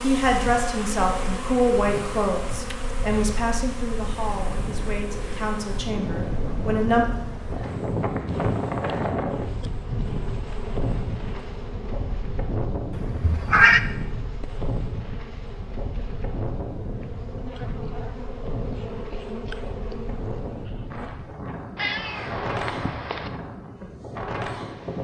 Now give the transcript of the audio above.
He had dressed himself in cool white clothes and was passing through the hall on his way to the council chamber when a number